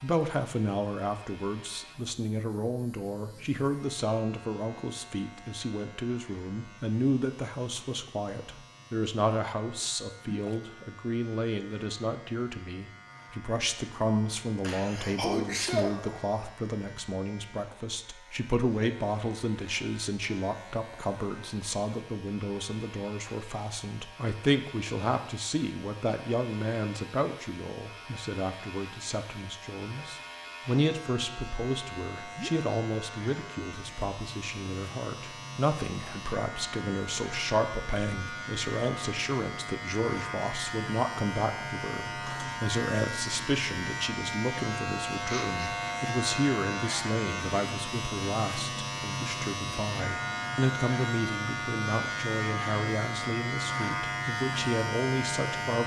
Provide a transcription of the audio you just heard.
About half an hour afterwards, listening at her own door, she heard the sound of her uncle's feet as he went to his room, and knew that the house was quiet. There is not a house, a field, a green lane that is not dear to me. He brushed the crumbs from the long table and smoothed the cloth for the next morning's breakfast. She put away bottles and dishes, and she locked up cupboards and saw that the windows and the doors were fastened. "I think we shall have to see what that young man's about, you know," he said afterward to Septimus Jones. When he had first proposed to her, she had almost ridiculed his proposition in her heart. Nothing had perhaps given her so sharp a pang as her aunt's assurance that George Ross would not come back to her, as her aunt's suspicion that she was looking for his return. "It was here in this lane that I was with her last, and wished her good-bye," and had come to meeting between Mountjoy and Harry Annesley in the street, of which he had only such